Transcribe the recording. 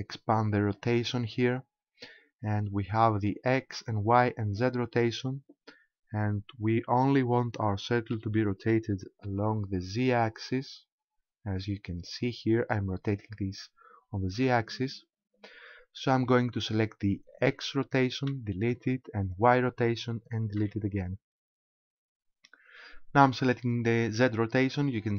expand the rotation here, and we have the X and Y and Z rotation, and we only want our circle to be rotated along the Z axis. As you can see here, I'm rotating this on the Z axis. So I'm going to select the X rotation, delete it, and Y rotation, and delete it again. Now I'm selecting the Z rotation. You can